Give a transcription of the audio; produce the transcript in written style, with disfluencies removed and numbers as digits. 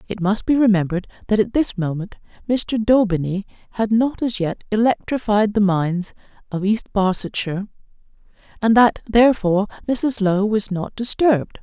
It must be remembered that at this moment Mr. Daubeny had not as yet electrified the minds of East Barsetshire, and that therefore Mrs. Lowe was not disturbed.